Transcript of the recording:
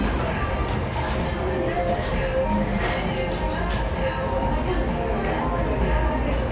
(no speech)